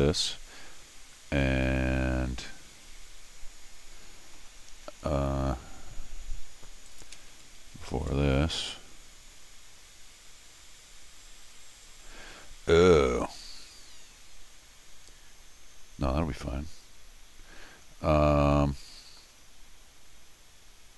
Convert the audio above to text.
this, and for this. Oh. No, that'll be fine.